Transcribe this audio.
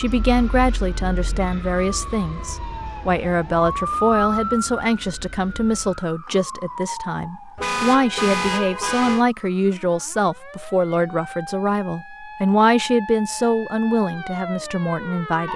She began gradually to understand various things. Why Arabella Trefoil had been so anxious to come to Mistletoe just at this time. Why she had behaved so unlike her usual self before Lord Rufford's arrival. And why she had been so unwilling to have Mr. Morton invited.